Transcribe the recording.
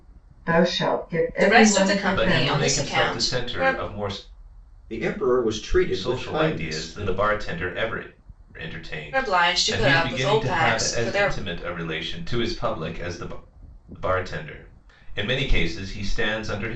Thou shalt give the rest of the company on this account. The center of more the emperor was treated social ideas than the bartender ever entertained. They're obliged to put up with old packs for their intimate a relation to his public as the bartender. In many cases, he stands under